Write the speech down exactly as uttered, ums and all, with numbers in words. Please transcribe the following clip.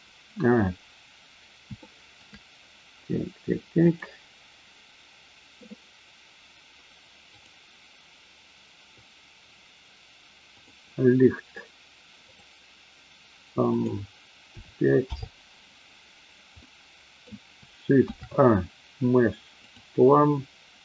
Nah, cek cek cek. Licht. Um, пять. Shift A. Mesh. План.